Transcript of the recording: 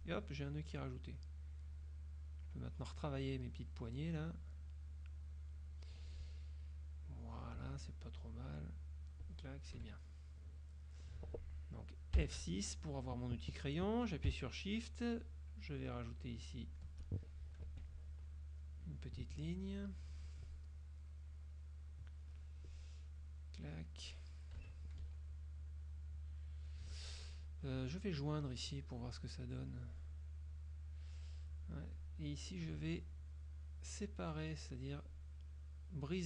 Et hop, j'ai un nœud qui est rajouté. Je peux maintenant retravailler mes petites poignées là. Voilà, c'est pas trop mal. Clac, c'est bien. Donc F6 pour avoir mon outil crayon. J'appuie sur Shift. Je vais rajouter ici une petite ligne. Clac. Je vais joindre ici pour voir ce que ça donne. Ouais. Et ici je vais séparer, c'est-à-dire briser